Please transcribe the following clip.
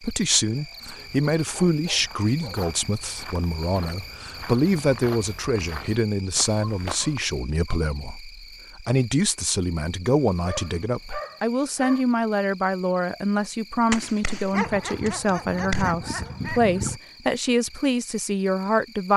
Pretty soon, he made a foolish, greedy goldsmith, one Morano, believe that there was a treasure hidden in the sand on the seashore near Palermo, and induced the silly man to go one night to dig it up. I will send you my letter by Laura unless you promise me to go and fetch it yourself at her house, place that she is pleased to see your heart divided